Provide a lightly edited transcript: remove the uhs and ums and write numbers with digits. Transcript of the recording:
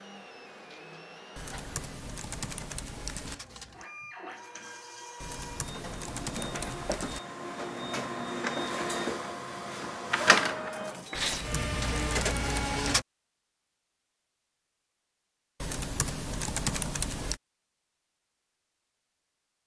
(no speech)